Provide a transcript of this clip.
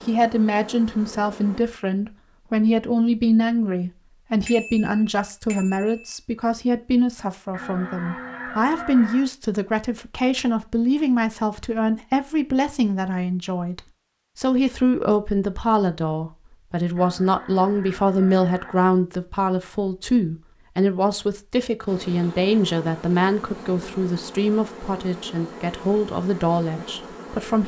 He had imagined himself indifferent when he had only been angry, and he had been unjust to her merits because he had been a sufferer from them. I have been used to the gratification of believing myself to earn every blessing that I enjoyed. So he threw open the parlor door, but it was not long before the mill had ground the parlor full too, and it was with difficulty and danger that the man could go through the stream of pottage and get hold of the door ledge. But from